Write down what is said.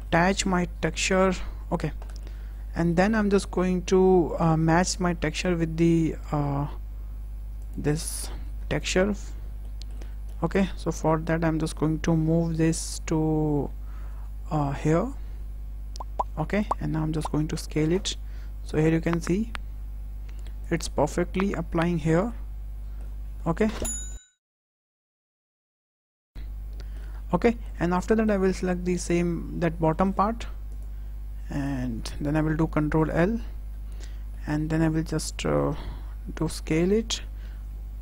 attach my texture. Okay, and then I'm just going to match my texture with the this texture. Okay, so for that I'm just going to move this to here. Okay, and now I'm just going to scale it. So here you can see it's perfectly applying here. Okay, and after that I will select the same, that bottom part, and then I will do Ctrl L, and then I will just to scale it.